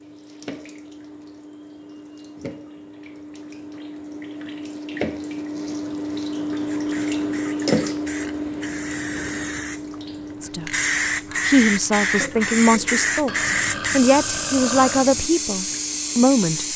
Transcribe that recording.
He himself was thinking monstrous thoughts, and yet he was like other people. Moment